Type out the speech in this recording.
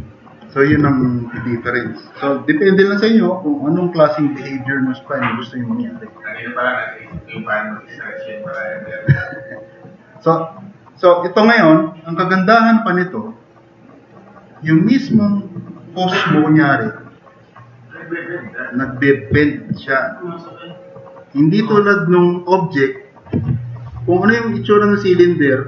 So, yun ang difference. So, depende lang sa inyo kung anong klaseng behavior ng spine gusto yung mangyari. So, ito ngayon, ang kagandahan pa nito, yung mismong pose mo kunyari, nagbe-bend siya. Hindi tulad ng object, kung ano yung itsura ng cylinder,